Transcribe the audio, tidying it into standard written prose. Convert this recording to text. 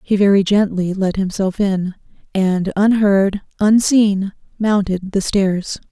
He very gently let himself in, and unheard, unseen, mounted the stairs.